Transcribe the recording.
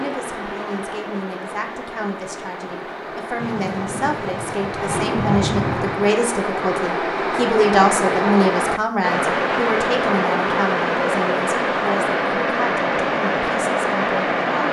One of his companions gave me an exact account of this tragedy, affirming that himself had escaped the same punishment with the greatest difficulty. He believed also that many of his comrades, who were taken in that encounter by those Indians, whereas they could contact him in pieces and broken alive.